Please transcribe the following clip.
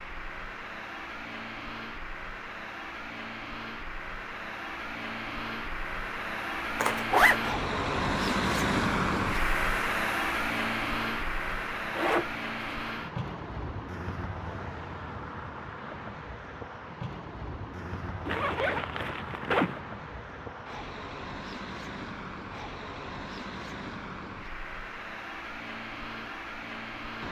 (no speech)